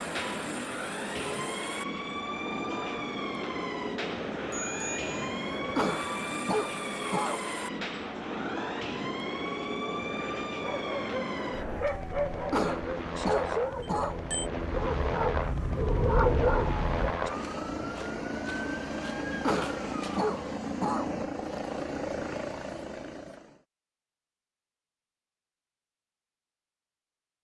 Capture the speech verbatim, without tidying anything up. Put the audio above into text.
(no speech)